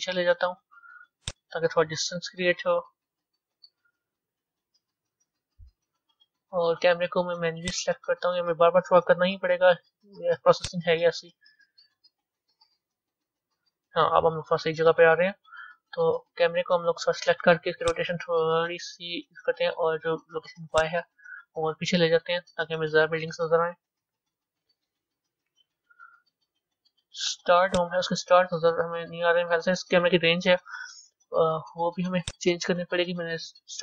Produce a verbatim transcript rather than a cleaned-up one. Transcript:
पीछे ले जाता हूँ ताकि थोड़ा डिस्टेंस क्रिएट हो, और कैमरे को मैं मैन्युअली सेलेक्ट करता हूँ, या मैं बार बार थोड़ा करना ही पड़ेगा, प्रोसेसिंग है ऐसी। हाँ, अब हम लोग सही जगह पे आ रहे हैं। तो कैमरे को हम लोग सेलेक्ट करके इसकी रोटेशन थोड़ी सी करते हैं और जो लोकेशन वाई है और पीछे ले जाते हैं ताकि हमें ज़्यादा बिल्डिंग्स नजर आए। स्टार्ट होम है, उसके स्टार्ट नजर हमें नहीं आ रहे हैं। वैसे इस कैमरे की रेंज है वो भी हमें चेंज करनी पड़ेगी। मैंने